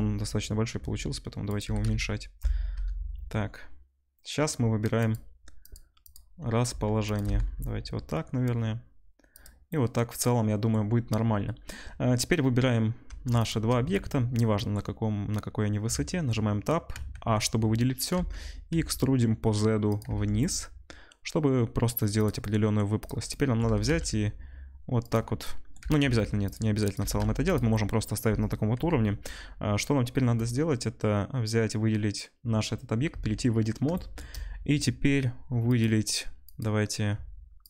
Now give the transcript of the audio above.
Он достаточно большой получился, поэтому давайте его уменьшать. Так, сейчас мы выбираем расположение. Давайте вот так, наверное. И вот так в целом, я думаю, будет нормально. Теперь выбираем наши два объекта, неважно на какой они высоте. Нажимаем Tab, чтобы выделить все. И экструдим по Z вниз, чтобы просто сделать определенную выпуклость. Теперь нам надо взять и вот так вот. Ну, не обязательно, нет, не обязательно в целом это делать. Мы можем просто оставить на таком вот уровне. Что нам теперь надо сделать, это взять, выделить наш этот объект, перейти в Edit Mode. И теперь выделить, давайте